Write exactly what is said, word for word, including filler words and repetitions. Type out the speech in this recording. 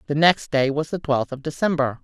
The next day was the twelfth of December.